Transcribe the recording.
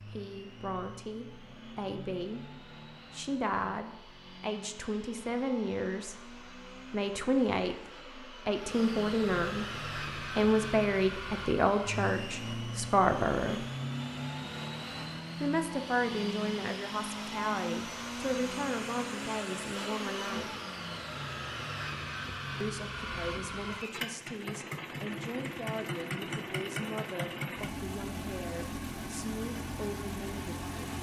E. Bronte, A.B. She died, aged 27 years, May 28, 1849, and was buried at the Old Church, Scarborough. We must defer the enjoyment of your hospitality to a return of longer days and a warmer night. Bruce occupied as one of the trustees and joint guardian with the boy's mother of the young pair, smooth over